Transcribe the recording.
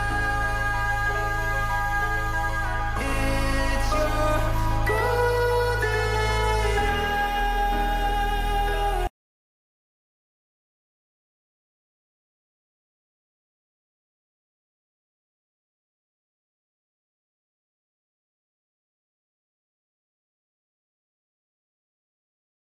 (no speech)